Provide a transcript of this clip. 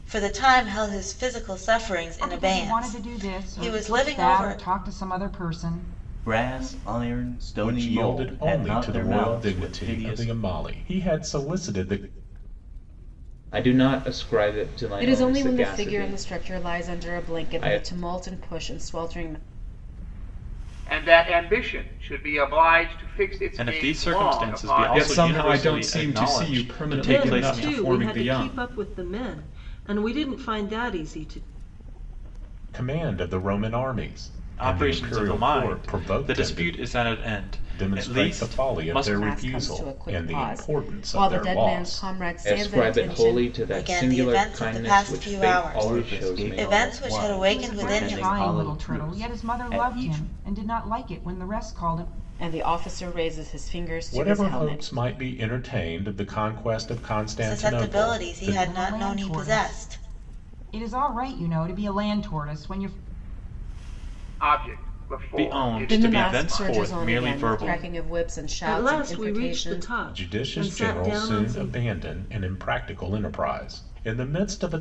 for the time held his physical sufferings in abeyance. He wanted to do this, he was living over or talk to some other person. Brass, iron, stony yielded only to the royal dignity of the Amali. He had solicited the... I do not ascribe it to my It is only when the figure in the structure lies under a blanket that the tumult and push and sweltering... And that ambition should be obliged to fix its and if these circumstances be also somehow I don't seem to see you permanently enough to forming the young. We had to keep up with the men, and we didn't find that easy to... Command of the Roman armies. Operations of the mind, the dispute is at an end. Demonstrate the folly of their refusal and the importance of their loss. Ascribe it wholly to that singular kindness which fate always shows me. Events which had awakened within him. Little turtle, yet his mother loved him and did not like it when the rest called him. And the officer raises his fingers to whatever his helmet. Hopes might be entertained of the conquest of Constantinople. Susceptibilities he had not known he possessed. It is all right, you know, to be a land tortoise when you're... Object be owned to be thenceforth merely verbal. Cracking of whips and shouts at last we reached the top. Judicious general soon abandoned an impractical enterprise. In the midst of a